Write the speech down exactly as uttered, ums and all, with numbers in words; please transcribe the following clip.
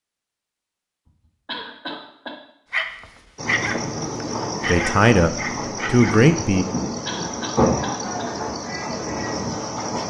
They tied up to a great beat.